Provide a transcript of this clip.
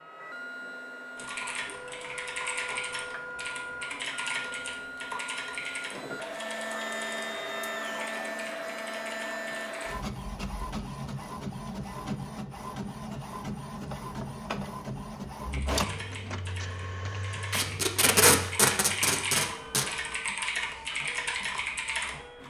(no speech)